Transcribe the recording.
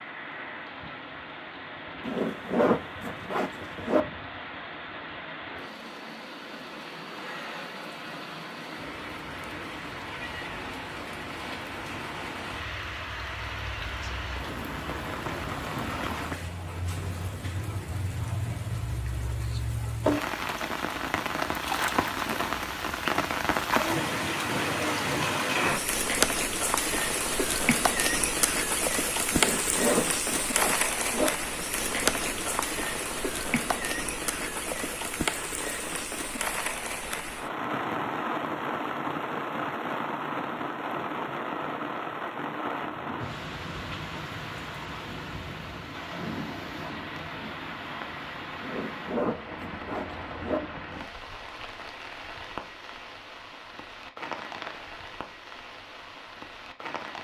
(no speech)